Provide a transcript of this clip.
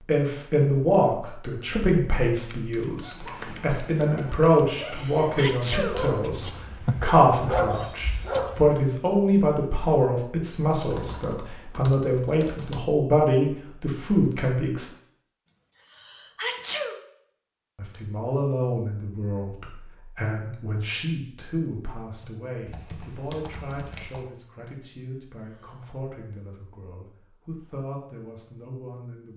if in the walk the tripping pace be used, as in an approach to walking on tiptoes, a calf is lodged, for it is only by the power of its muscles that, under the weight of the whole body, the foot can be left him all alone in the world, and when she, too, passed away, the boy tried to show his gratitude by comforting the little girl, who thought there was no one in the